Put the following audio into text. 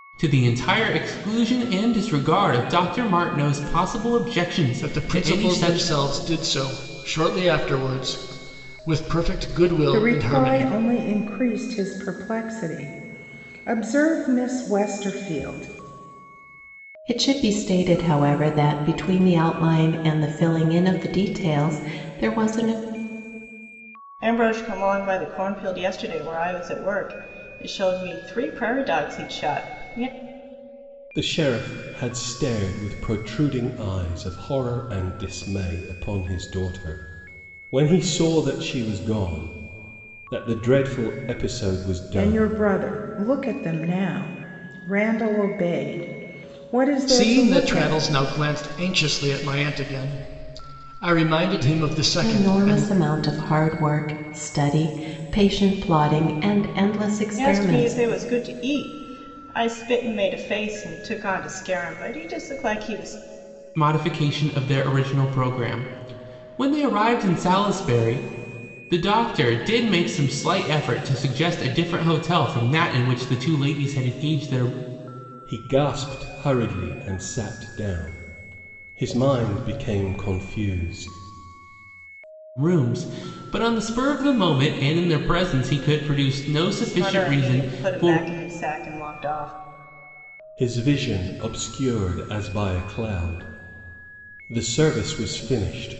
to the entire exclusion and disregard of Dr. Martineau's possible objections that the principals themselves did so shortly afterwards, with perfect goodwill and harmony. The reply only increased his perplexity. Observe Miss Westerfield. It should be stated, however, that between the outline and the filling in of the details, there was Ambrose come along by the cornfield yesterday where I was at work. It showed me 3 prairie dogs he'd shot. The sheriff had stared with protruding eyes of horror and dismay upon his daughter. When he saw that she was gone, that the dreadful episode was done. And your brother, look at them now. Randall obeyed. What is there? Seeing that Traddles now glanced anxiously at my aunt again, I reminded him of the second enormous amount of hard work, study, patient plodding, and endless experiments. He asked me if it was good to eat. I spit and made a face and took on to scare him, but he just looked like he was... Modification of their original program. When they arrived in Salisbury, the doctor did make some slight effort to suggest a different hotel from that in which the 2 ladies had engaged their... He gasped hurriedly and sat down. His mind became confused. Rooms, but on the spur of the moment and in their presence he could produce no sufficient reason for... Put it back in his sack and walked off. His vision obscured as by a cloud. The service was finished.